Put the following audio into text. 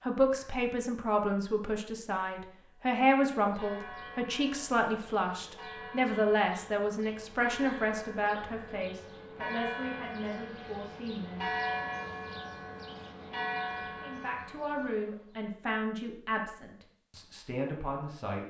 Her books, papers, and problems were pushed aside. Her hair was rumpled, her cheeks slightly flushed. Nevertheless, there was an expression of rest about her face that Leslie had never before seen there. Came back to our room and found you absent. Stand upon the site